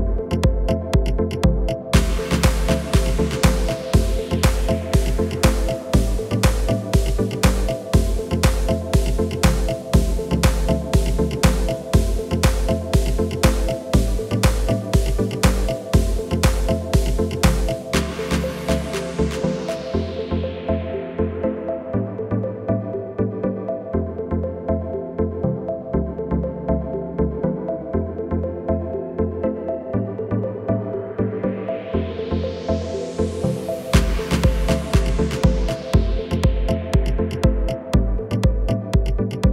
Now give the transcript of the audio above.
(no speech)